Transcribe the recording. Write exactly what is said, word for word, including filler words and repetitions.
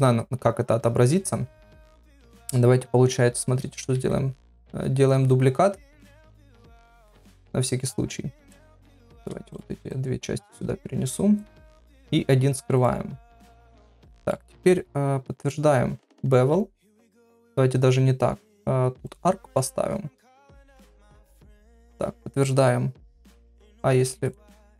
знаю, как это отобразится. Давайте, получается, смотрите, что сделаем. Делаем дубликат. На всякий случай. Давайте вот эти две части сюда перенесу. И один скрываем. Так, теперь э, подтверждаем bevel. Давайте даже не так. Э, тут arc поставим. Так, подтверждаем. А если